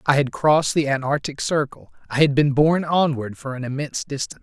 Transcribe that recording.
I had crossed the Antarctic Circle. I had been borne onward for an immense distance.